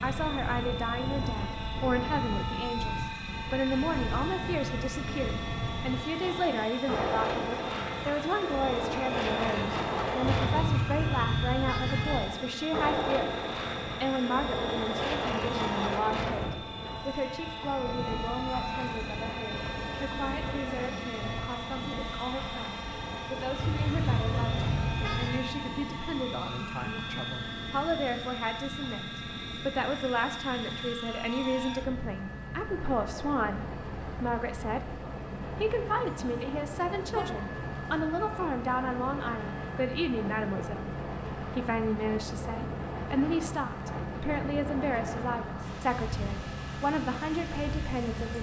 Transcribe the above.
I saw her either dying or dead, or in heaven with the angels. But in the morning all my fears had disappeared, and a few days later I even forgot her. There was one glorious tramp in the wind, when the professor's great laugh rang out like a boy's for sheer high feeling, and when Margaret was in enchanting vision in the log pit, with her cheeks glowing with the warm wet temples of her hair, her quiet reserved manner caused something to call her proud, but those who knew her better loved her, and knew she could be depended on in time of trouble. Paula therefore had to submit, but that was the last time that Teresa had any reason to complain. "Apropos of Swann," Margaret said, "he confided to me that he has 7 children, on a little farm down on Long Island. Good evening, mademoiselle," he finally managed to say, and then he stopped, apparently as embarrassed as I was. Secretary, one of the 100 paid dependents of the